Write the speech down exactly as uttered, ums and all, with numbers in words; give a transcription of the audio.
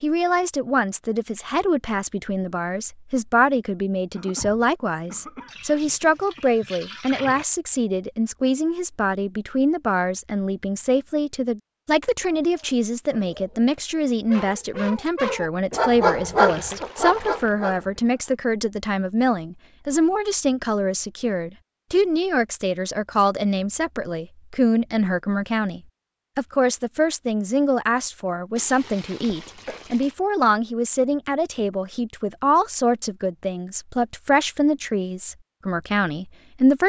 He realized at once that if his head would pass between the bars, his body could be made to do so likewise. So he struggled bravely, and at last succeeded in squeezing his body between the bars and leaping safely to the... Like the trinity of cheeses that make it, the mixture is eaten best at room temperature when its flavor is fullest. Some prefer, however, to mix the curds at the time of milling, as a more distinct color is secured. Two New York staters are called and named separately, Coon and Herkimer County. Of course, the first thing Zingle asked for was something to eat, and before long he was sitting at a table heaped with all sorts of good things, plucked fresh from the trees, Herkimer County, in the first